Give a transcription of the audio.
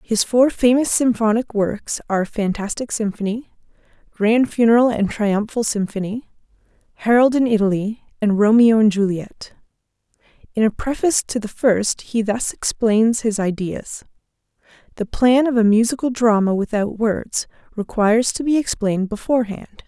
His 4 famous symphonic works are Fantastic Symphony, Grand Funeral and Triumphal Symphony, Harold in Italy, and Romeo and Juliet. In a preface to the first, he thus explains his ideas. The plan of a musical drama without words requires to be explained beforehand.